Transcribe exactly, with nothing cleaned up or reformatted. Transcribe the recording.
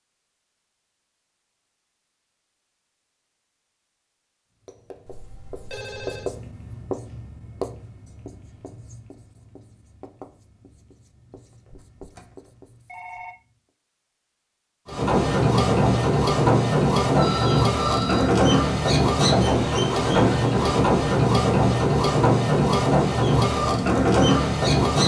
(no speech)